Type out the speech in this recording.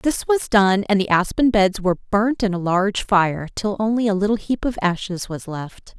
This was done, and the aspen beds were burnt in a large fire till only a little heap of ashes was left.